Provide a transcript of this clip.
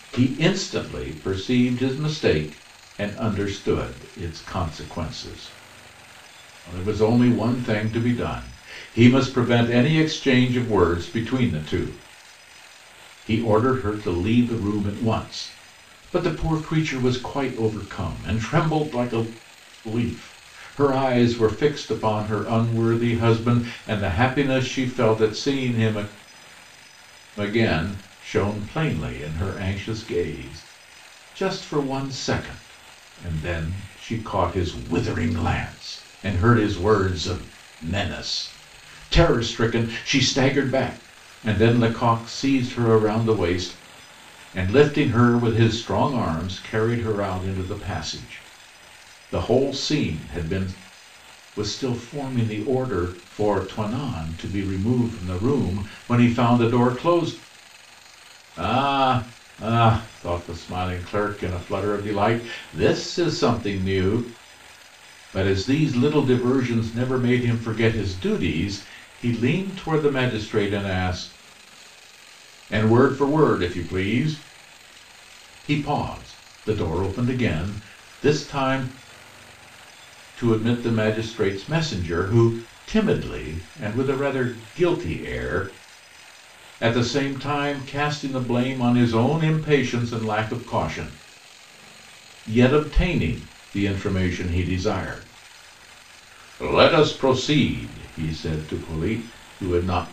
He instantly perceived his mistake and understood its consequences. There was only one thing to be done. He must prevent any exchange of words between the two. He ordered her to leave the room at once, but the poor creature was quite overcome and trembled like a leaf. Her eyes were fixed upon her unworthy husband, and the happiness she felt at seeing him again shone plainly in her anxious gaze, just for 1 second, and then she caught his withering glance and heard his words of menace. Terror-stricken, she staggered back, and then Lecoq seized her around the waist, and lifting her with his strong arms, carried her out into the passage. The whole scene was still forming the order for Toinon to be removed from the room when he found the door closed. Ah, thought the smiling clerk in a flutter of delight, this is something new. But as these little diversions never made him forget his duties, he leaned toward the magistrate and asked, "And word for word, if you please." He paused. The door opened again, this time to admit the magistrate's messenger, who timidly and with a rather guilty air, at the same time casting the blame on his own impatience and lack of caution, yet obtaining the information he desired. "Let us proceed," he said to Polyte, who had not